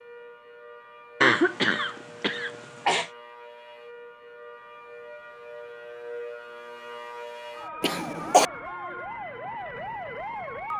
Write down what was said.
(no speech)